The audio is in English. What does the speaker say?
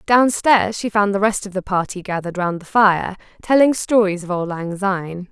Downstairs, she found the rest of the party gathered round the fire, telling stories of Auld Lang Syne.